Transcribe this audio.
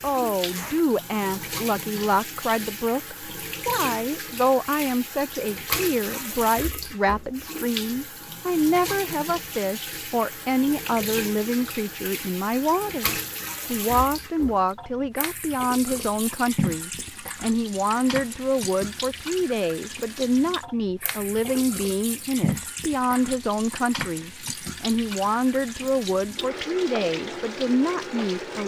"Oh, do, Aunt Lucky Luck," cried the brook. "Why, though I am such a clear, bright, rapid stream, I never have a fish or any other living creature in my water." He walked and walked till he got beyond his own country, and he wandered through a wood for 3 days, but did not meet a living being in it. Beyond his own country, and he wandered through a wood for 3 days, but did not meet a